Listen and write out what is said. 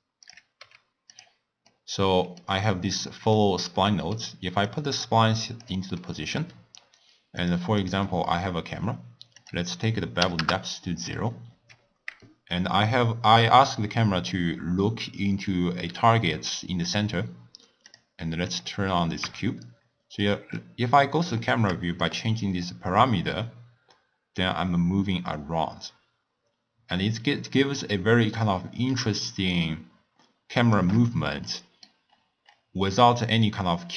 So I have these 4 spline nodes. If I put the splines into the position, and for example, I have a camera. Let's take the bevel depth to 0. And I ask the camera to look into a target in the center. And let's turn on this cube. So if I go to the camera view by changing this parameter, then I'm moving around. And it gives a very kind of interesting camera movement without any kind of